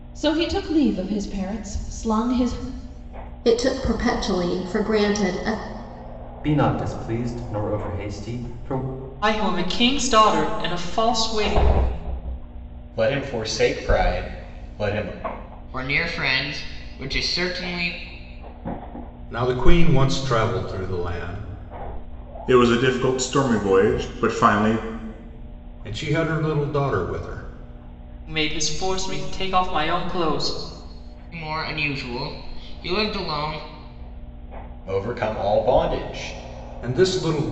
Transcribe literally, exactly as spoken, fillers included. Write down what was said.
So he took leave of his parents, slung his... It took perpetually for granted a... Be not displeased, nor over hasty, for I who am a king's daughter and a false waiting. Let him forsake pride, let him... Or near friends, which is certainly... Now the queen once traveled through the land. It was a difficult, stormy voyage, but finally... And she had her little daughter with her. Made this force me to take off my own clothes. More unusual. He lived alone. Overcome all bondage. And this little